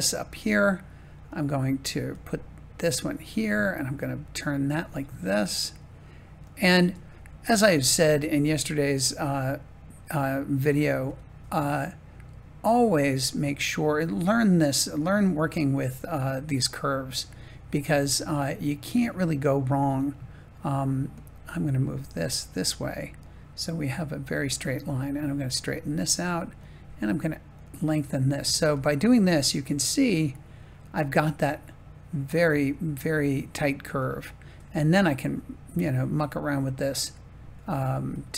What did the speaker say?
this up here. I'm going to put this one here, and I'm going to turn that like this. And as I said in yesterday's video, always make sure, learn working with these curves, because you can't really go wrong. I'm going to move this way so we have a very straight line, and I'm going to straighten this out, and I'm going to lengthen this. So by doing this, you can see I've got that very, very tight curve, and then I can, you know, muck around with this to